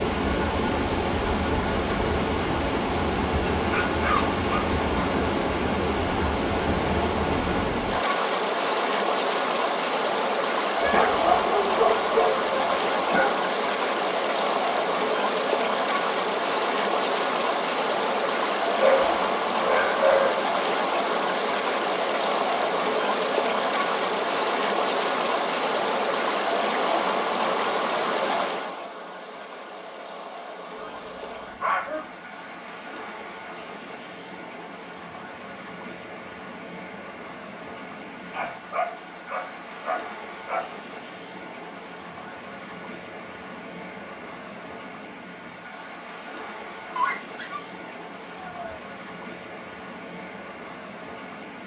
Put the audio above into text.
(no speech)